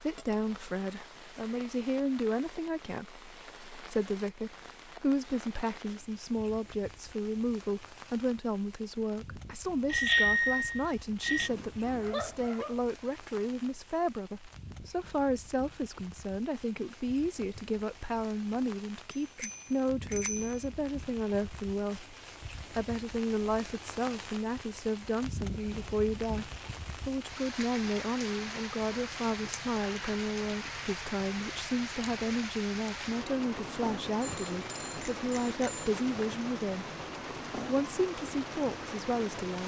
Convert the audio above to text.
"Sit down, Fred. I'm ready to hear and do anything I can," said the vicar, who was busy packing some small objects for removal, and went on with his work. "I saw Mrs. Garth last night, and she said that Mary was staying at Lowick Rectory with Miss Fairbrother. So far as self is concerned, I think it would be easier to give up power and money than to keep them." "No, children, there is a better thing on earth than wealth, a better thing than life itself, and that is to have done something before you die, for which good men may honour you, and God your Father smile upon your work." His kind, which seems to have energy enough not only to flash outwardly, but to light up busy vision within. One seemed to see thoughts as well as to life.